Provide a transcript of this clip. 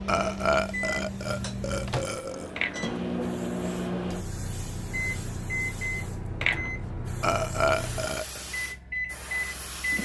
(no speech)